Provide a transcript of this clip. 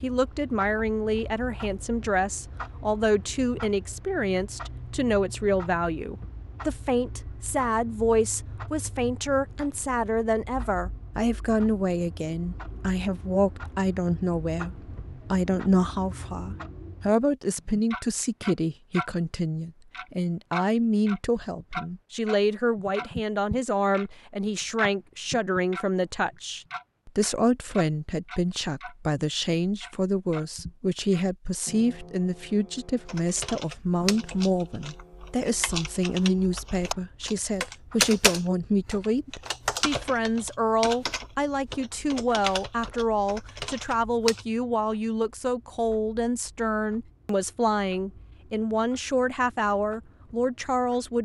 He looked admiringly at her handsome dress, although too inexperienced to know its real value. The faint, sad voice was fainter and sadder than ever. I have gone away again. I have walked I don't know where. I don't know how far. Herbert is pinning to see Kitty, he continued, and I mean to help him. She laid her white hand on his arm, and he shrank, shuddering from the touch. This old friend had been shocked by the change for the worse which he had perceived in the fugitive master of Mount Morven. There is something in the newspaper, she said, which you don't want me to read. Be friends, Earl. I like you too well, after all, to travel with you while you look so cold and stern. Was flying. In one short half hour, Lord Charles would